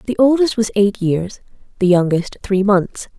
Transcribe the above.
The oldest was 8 years, the youngest 3 months.